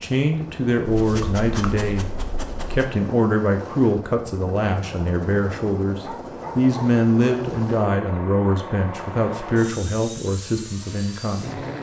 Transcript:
chained to their oars night and day, kept in order by cruel cuts of the lash on their bare shoulders, these men lived and died on the rowers' bench without spiritual help or assistance of any kind.